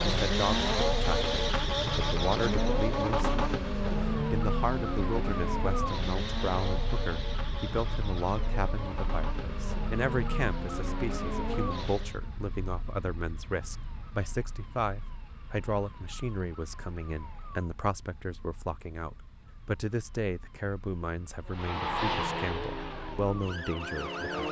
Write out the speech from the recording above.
that dog child, the water didn't leave no spot. In the heart of the wilderness west of Melt's Brow and Hooker, he built him a log cabin with a fireplace. In every camp is a species of human vulture living off other men's risk. By '65, hydraulic machinery was coming in, and the prospectors were flocking out. But to this day the Caribou Mines have remained a freakish gamble, well-known danger of the